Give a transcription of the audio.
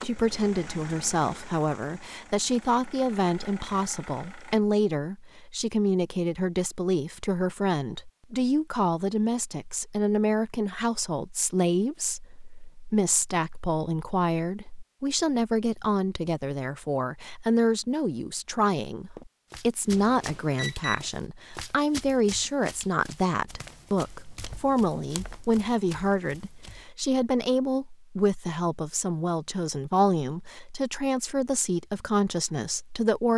She pretended to herself, however, that she thought the event impossible, and later, she communicated her disbelief to her friend. "Do you call the domestics in an American household slaves?" Miss Stackpole inquired. "We shall never get on together, therefore, and there's no use trying." "It's not a grand passion. I'm very sure it's not that." Look, formerly, when heavy-hearted, she had been able, with the help of some well-chosen volume, to transfer the seat of consciousness to the